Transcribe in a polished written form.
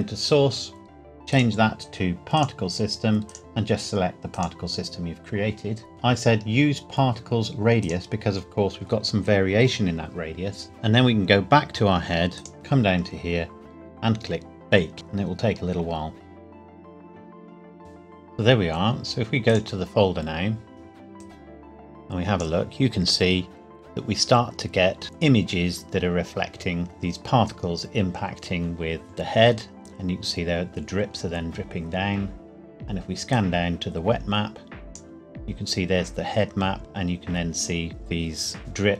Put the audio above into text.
into source, change that to particle system and just select the particle system you've created. I said use particles radius because of course we've got some variation in that radius, and then we can go back to our head, come down to here and click bake, and it will take a little while. So there we are. So if we go to the folder now and we have a look, you can see that we start to get images that are reflecting these particles impacting with the head, and you can see there the drips are then dripping down. And if we scan down to the wet map, you can see there's the head map, and you can then see these drip